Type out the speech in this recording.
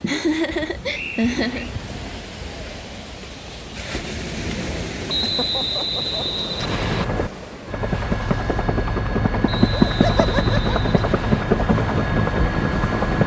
(no speech)